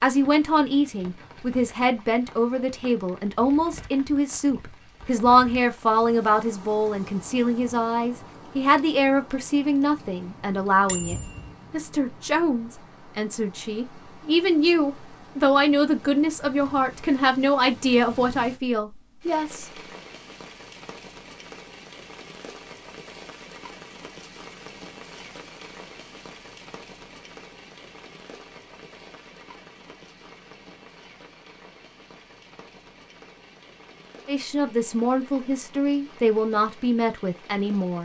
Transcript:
As he went on eating, with his head bent over the table and almost into his soup, his long hair falling about his bowl and concealing his eyes, he had the air of perceiving nothing and allowing it. "Mr Jones," answered she, "even you, though I know the goodness of your heart, can have no idea of what I feel. Yes, of this mournful history they will not be met with any more.